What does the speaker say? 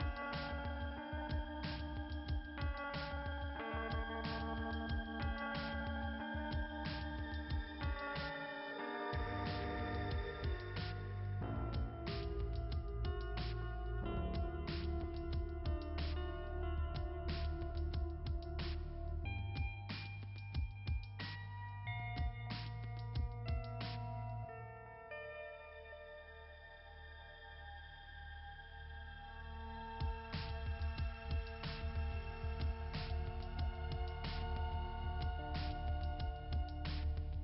(no speech)